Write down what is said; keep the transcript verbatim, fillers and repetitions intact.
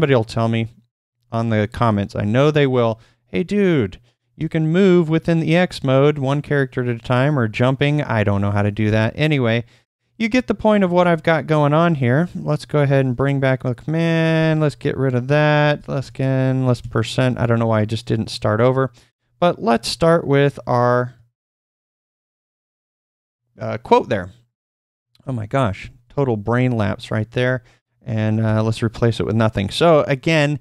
somebody will tell me on the comments. I know they will. Hey, dude, you can move within the E X mode one character at a time, or jumping. I don't know how to do that. Anyway, you get the point of what I've got going on here. Let's go ahead and bring back the command. Let's get rid of that. Let's again, let's percent. I don't know why I just didn't start over. But let's start with our uh, quote there. Oh my gosh, total brain lapse right there. And uh, let's replace it with nothing. So again,